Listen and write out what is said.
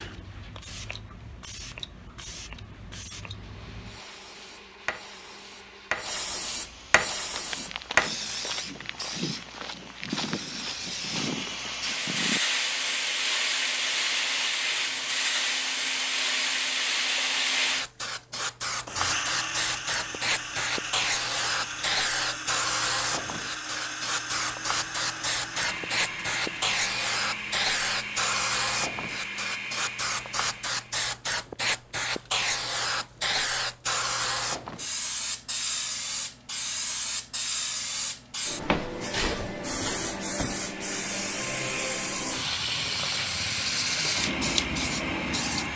(no speech)